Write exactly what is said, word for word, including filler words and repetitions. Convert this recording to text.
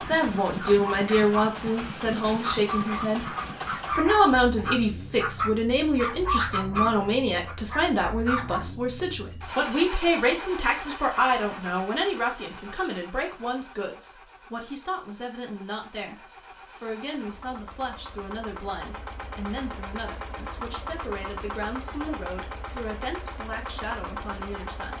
"That won't do, my dear Watson," said Holmes, shaking his head. "For no amount of itty fix would enable your interesting monomaniac to find out where these busts were situate." "What we pay rates and taxes for I don't know, when any ruffian can come in and break one's goods." What he sought was evidently not there, for again we saw the flash through another blind, and then through another, which separated the grounds from the road through a dense black shadow upon the inner side.